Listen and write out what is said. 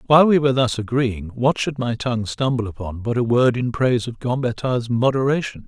While we were thus agreeing, what should my tongue stumble upon but a word in praise of Gambettar's moderation?